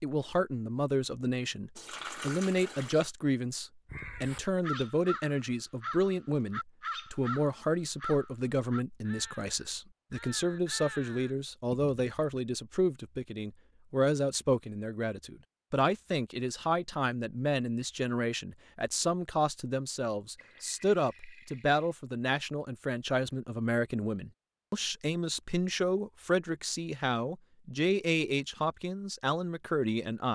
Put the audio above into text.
it will hearten the mothers of the nation, eliminate a just grievance, and turn the devoted energies of brilliant women to a more hearty support of the government in this crisis. The conservative suffrage leaders, although they heartily disapproved of picketing, were as outspoken in their gratitude. But I think it is high time that men in this generation, at some cost to themselves, stood up to battle for the national enfranchisement of American women. Amos Pinchot, Frederick C. Howe, J. A. H. Hopkins, Alan McCurdy, and